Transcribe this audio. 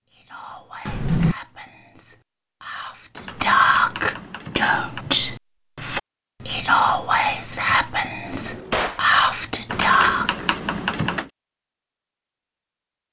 It always happens after dark. Don't. It always happens after dark.